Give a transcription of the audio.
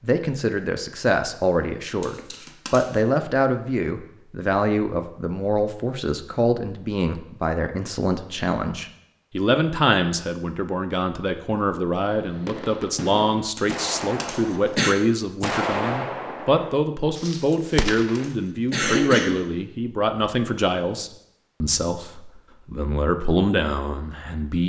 They considered their success already assured, but they left out of view the value of the moral forces called into being by their insolent challenge. 11 times had Winterbourne gone to that corner of the ride and looked up its long, straight slope through the wet grays of winter dawn. But though the postman's bowed figure loomed in view pretty regularly, he brought nothing for Giles. Himself. Then let her pull him down and be